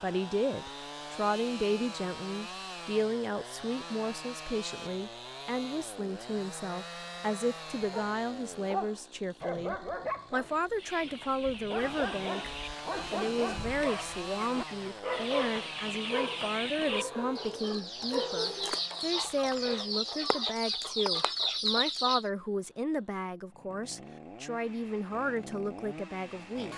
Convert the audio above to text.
But he did, trotting Davy gently, dealing out sweet morsels patiently, and whistling to himself as if to beguile his labors cheerfully. My father tried to follow the river bank, but it was very swampy, and as he went farther, the swamp became deeper. Other sailors looked at the bag too, and my father, who was in the bag, of course, tried even harder to look like a bag of wheat.